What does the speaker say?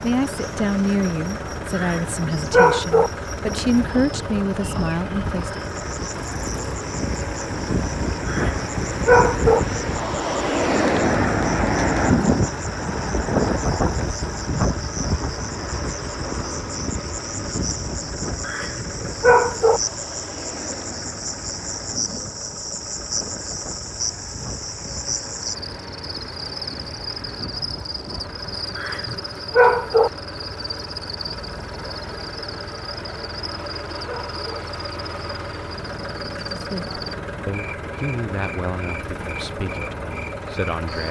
"May I sit down near you?" said I with some hesitation, but she encouraged me with a smile and placed it. "You knew that well enough before speaking to me," said Andrea.